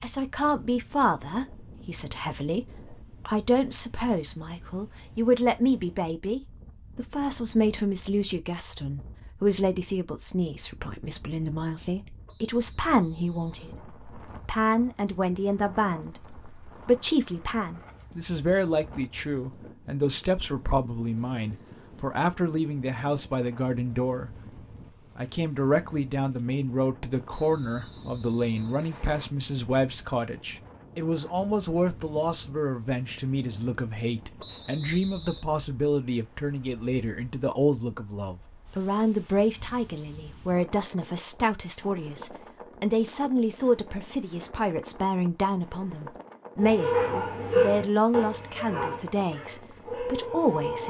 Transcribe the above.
"As I can't be father," he said heavily, "I don't suppose, Michael, you would let me be baby." "The first was made for Miss Lucia Gaston, who is Lady Theobald's niece," replied Miss Belinda mildly. "It was Pan he wanted." "Pan and Wendy and the band, but chiefly Pan." This is very likely true, and those steps were probably mine, for after leaving the house by the garden door, I came directly down the main road to the corner of the lane running past Mrs. Webb's cottage. It was almost worth the loss of a revenge to meet his look of hate, and dream of the possibility of turning it later into the old look of love. Around the brave tiger lily were a dozen of her stoutest warriors, and they suddenly saw the perfidious pirates bearing down upon them. May have been they had long lost count of the days, but always